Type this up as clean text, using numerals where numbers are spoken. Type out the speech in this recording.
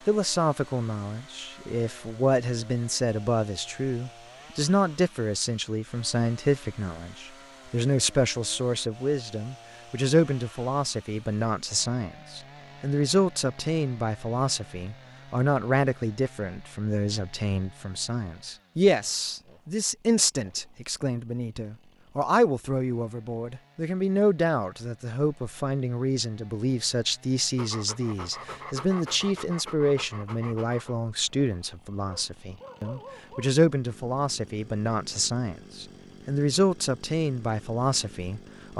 Philosophical knowledge, if what has been said above is true, does not differ essentially from scientific knowledge. There's no special source of wisdom which is open to philosophy but not to science, and the results obtained by philosophy are not radically different from those obtained from science. "Yes, this instant," exclaimed Benito, "or I will throw you overboard." There can be no doubt that the hope of finding reason to believe such theses as these has been the chief inspiration of many lifelong students of philosophy, which is open to philosophy but not to science, and the results obtained by philosophy